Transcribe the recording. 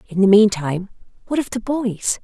In the meantime, what of the boys?